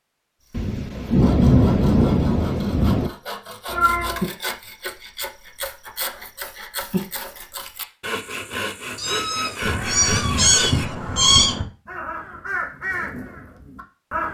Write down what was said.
(no speech)